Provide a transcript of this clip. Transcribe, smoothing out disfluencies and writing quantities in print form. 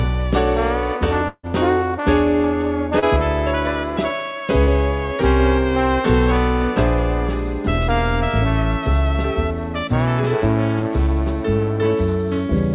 (no speech)